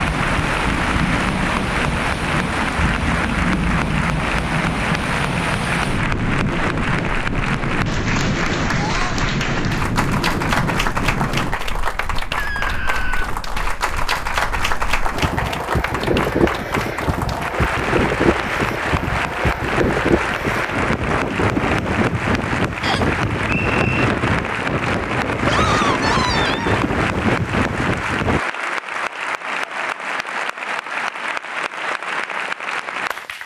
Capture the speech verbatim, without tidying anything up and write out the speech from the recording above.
(no speech)